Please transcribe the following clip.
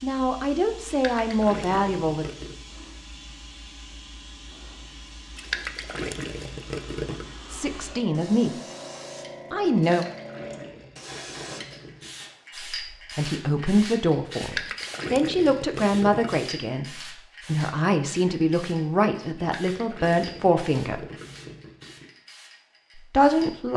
Now, I don't say I'm more valuable than... $16 of me. I know. And he opened the door for her. Then she looked at Grandmother Great again, and her eyes seemed to be looking right at that little burnt forefinger. Doesn't